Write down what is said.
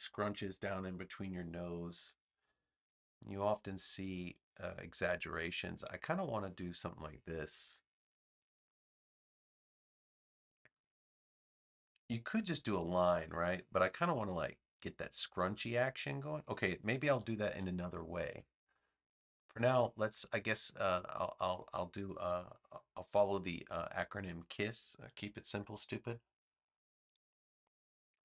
scrunches down in between your nose. You often see exaggerations. I kind of want to do something like this. You could just do a line, right? But I kind of want to like get that scrunchy action going. Okay, maybe I'll do that in another way. For now, let's, I guess, I'll follow the acronym KISS. Keep it simple, stupid.